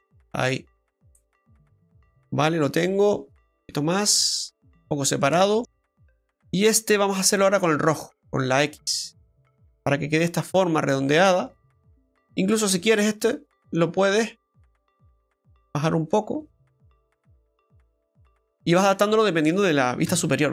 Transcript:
Ahí. Vale, lo tengo. Un poquito más. Un poco separado. Y este vamos a hacerlo ahora con el rojo. Con la X. Para que quede de esta forma redondeada. Incluso si quieres este, lo puedes bajar un poco. Y vas adaptándolo dependiendo de la vista superior.